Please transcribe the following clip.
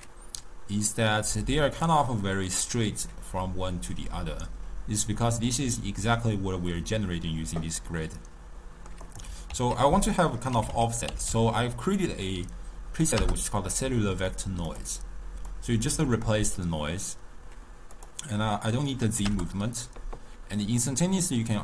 is that they are kind of very straight from one to the other. It's because this is exactly what we're generating using this grid. So I want to have a kind of offset. So I've created a preset which is called the cellular vector noise. So you just replace the noise, and I don't need the Z movement, and instantaneously you can